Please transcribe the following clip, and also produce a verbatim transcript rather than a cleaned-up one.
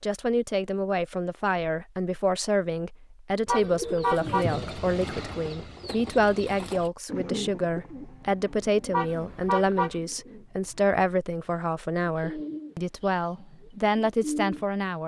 Just when you take them away from the fire and before serving, add a tablespoonful of milk or liquid cream. Beat well the egg yolks with the sugar, add the potato meal and the lemon juice and stir everything for half an hour. Beat it well, then let it stand for an hour.